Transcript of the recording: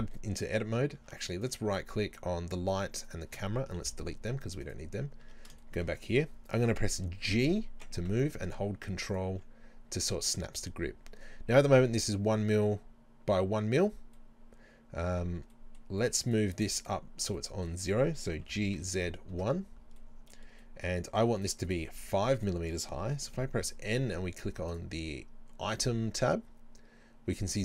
into edit mode. Actually, let's right click on the light and the camera and let's delete them because we don't need them. Go back here. I'm going to press G to move and hold Control to so it snaps to grip. Now at the moment this is 1 mil by 1 mil. Let's move this up so it's on 0, so GZ1, and I want this to be 5 millimeters high. So if I press N and we click on the item tab, we can see